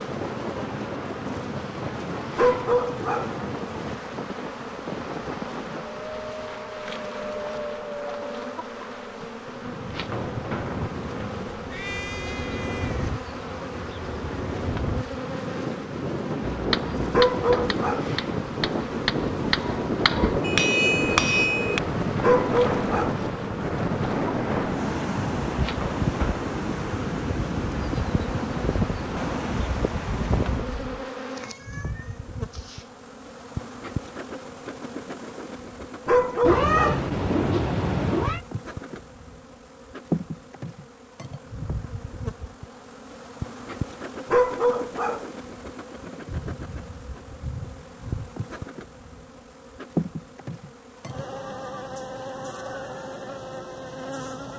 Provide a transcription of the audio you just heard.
(no speech)